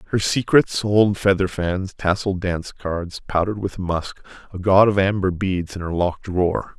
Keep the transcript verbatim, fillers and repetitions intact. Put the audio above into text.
Her secrets hold feather fans, tasseled dance cards, powdered with musk, a god of amber beads in her locked drawer.